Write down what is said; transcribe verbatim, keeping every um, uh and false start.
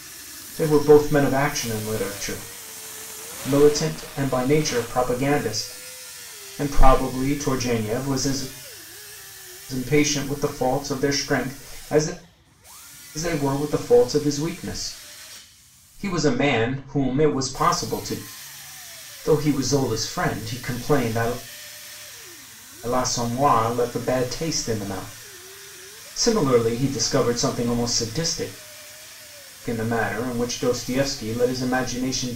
They were both men of action in literature, militant and by nature propagandist, and probably Turgenev was as impatient with the faults of their strength as as they were with the faults of his weakness. He was a man whom it was possible to, though he was Zola's friend, he complained that L'Assommoir left a bad taste in the mouth. Similarly, he discovered something almost sadistic in the manner in which Dostoevsky let his imagination